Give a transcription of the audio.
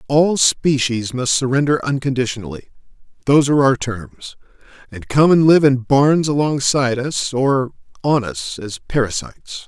All species must surrender unconditionally. Those are our terms. And come and live in barns alongside us or on us as parasites.